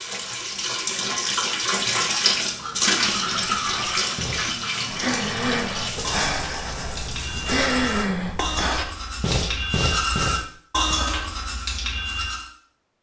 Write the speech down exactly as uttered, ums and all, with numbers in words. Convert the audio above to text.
(no speech)